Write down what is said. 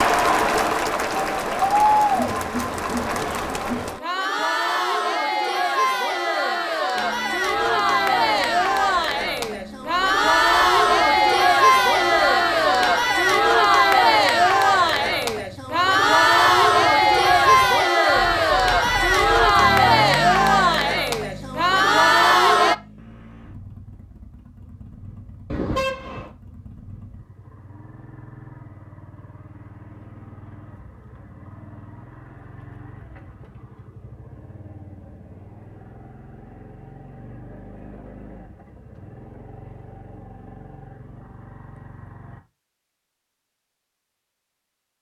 (no speech)